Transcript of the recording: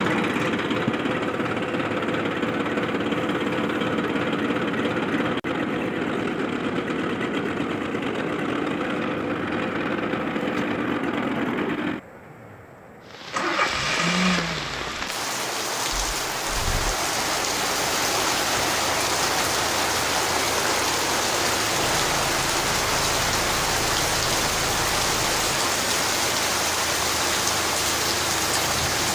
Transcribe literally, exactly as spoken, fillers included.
(no speech)